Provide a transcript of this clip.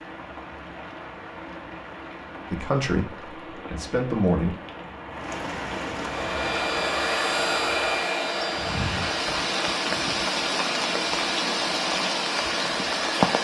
The country had spent the morning